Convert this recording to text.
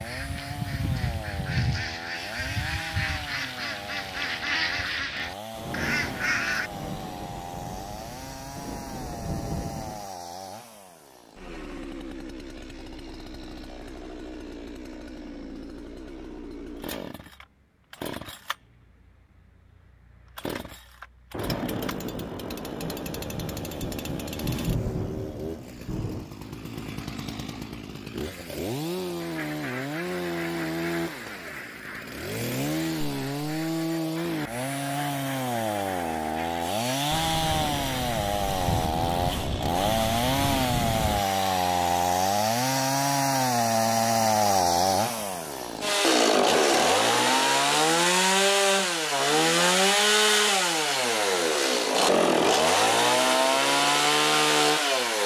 (no speech)